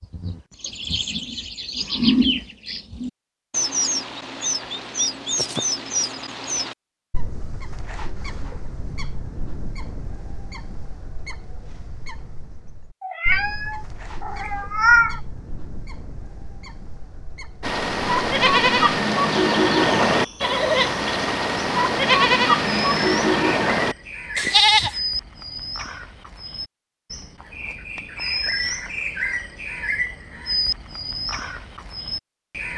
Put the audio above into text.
(no speech)